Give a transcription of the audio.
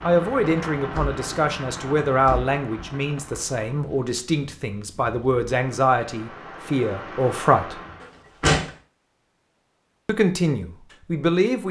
I avoid entering upon a discussion as to whether our language means the same or distinct things by the words anxiety, fear, or fright. To continue, we believe